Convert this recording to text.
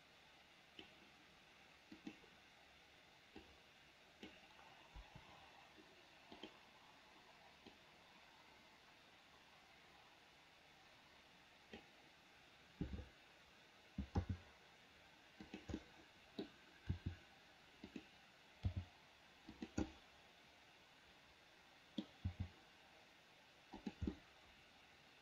(no speech)